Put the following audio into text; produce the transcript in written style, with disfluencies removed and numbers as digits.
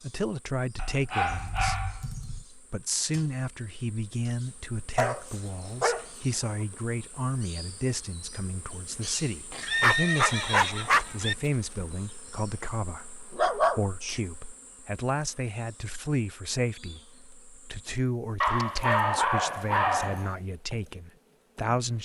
Attila tried to take Orleans, but soon after he began to attack the walls, he saw a great army at a distance coming towards the city. Within this enclosure is a famous building called the Kaaba, or Cube. At last they had to flee for safety to 2 or 3 towns which the Vandals had not yet taken. Thousands